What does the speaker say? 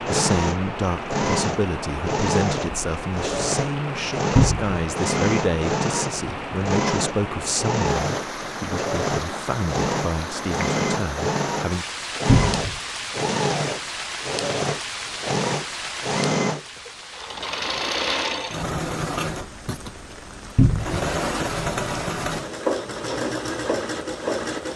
The same dark possibility had presented itself in the same shapy skies this very day to Sissy when Rachel spoke of someone who would be confounded by Stephen's return, having...